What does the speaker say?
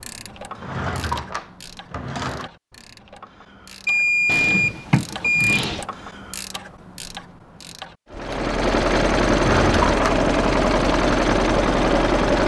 (no speech)